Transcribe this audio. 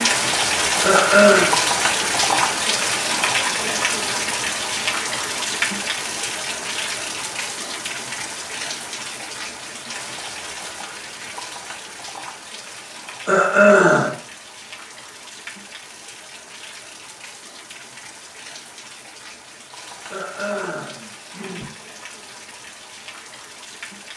(no speech)